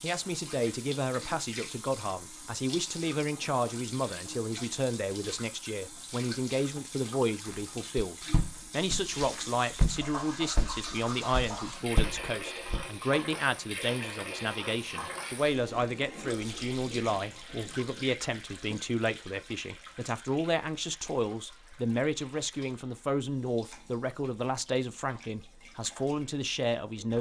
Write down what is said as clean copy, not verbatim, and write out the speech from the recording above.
He asked me today to give her a passage up to Godhavn, as he wished to leave her in charge of his mother until his return there with us next year, when his engagement for the voyage would be fulfilled. Many such rocks lie at considerable distances beyond the islands which border its coast, and greatly add to the dangers of its navigation. The whalers either get through in June or July, or give up the attempt as being too late for their fishing. But after all their anxious toils, the merit of rescuing from the frozen north the record of the last days of Franklin has fallen to the share of his